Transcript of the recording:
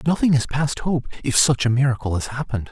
Nothing is past hope if such a miracle has happened.